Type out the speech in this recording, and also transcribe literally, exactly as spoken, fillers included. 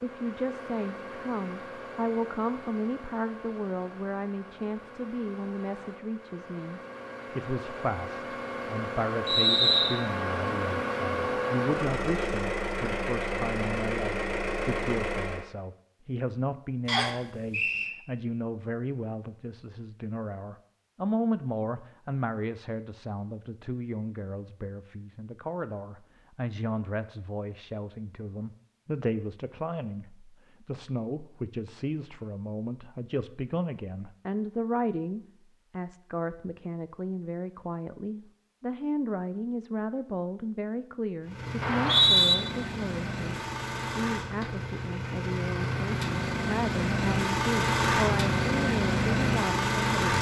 If you just say, "Come," I will come from any part of the world where I may chance to be when the message reaches me. It was fast, and barricaded grimly on the outside. You would not wish me, for the first time in my life, to fear for myself. He has not been in all day, and you know very well that this is his dinner hour. A moment more, and Marius heard the sound of the two young girls' bare feet in the corridor, and Jondrette's voice shouting to them. The day was declining. The snow, which had ceased for a moment, had just begun again. "And the writing?" asked Garth mechanically and very quietly. "The handwriting is rather bold and very clear, with no swirls or flourishes. Any appositeness of the illustration rather than having good, for I feel there is a lot of